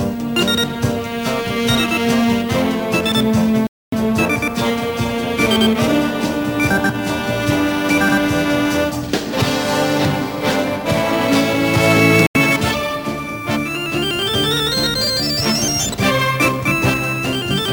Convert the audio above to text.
(no speech)